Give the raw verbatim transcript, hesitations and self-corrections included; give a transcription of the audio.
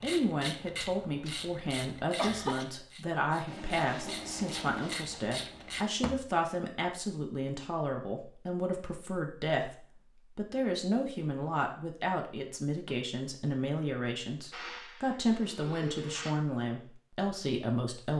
anyone had told me beforehand of this month that I had passed since my uncle's death, I should have thought them absolutely intolerable and would have preferred death. But there is no human lot without its mitigations and ameliorations. God tempers the wind to the shorn lamb. Elsie, a most